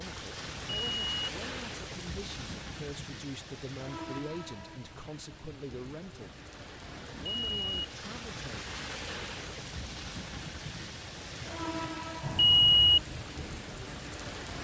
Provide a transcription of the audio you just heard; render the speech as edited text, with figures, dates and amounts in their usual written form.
However, conditions first reduced the demand for the agent and consequently the rental. When the live travel trade